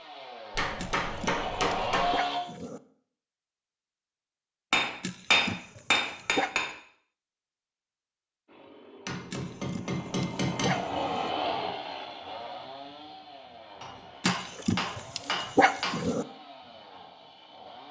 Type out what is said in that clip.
(no speech)